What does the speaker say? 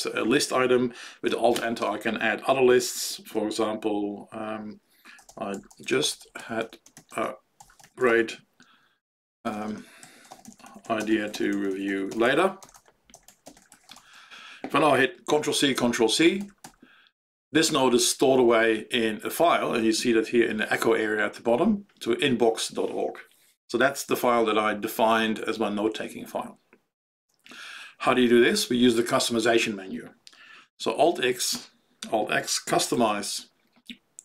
a list item. With Alt-Enter, I can add other lists. For example, I just had a great idea to review later. If I now hit Ctrl-C, Ctrl-C, this node is stored away in a file, and you see that here in the echo area at the bottom, to inbox.org. So that's the file that I defined as my note-taking file. How do you do this? We use the customization menu. So Alt-X, Alt-X, customize